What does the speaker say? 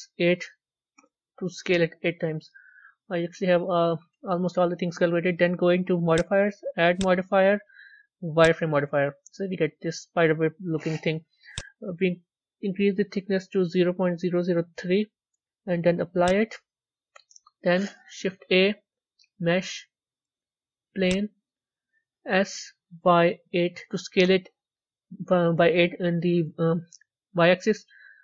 8 to scale it 8 times. I actually have almost all the things calculated. Then go into modifiers, add modifier, wireframe modifier. So we get this spiderweb looking thing. We increase the thickness to 0.003 and then apply it. Then shift A, mesh, plane, S by 8 to scale it by 8 in the y-axis.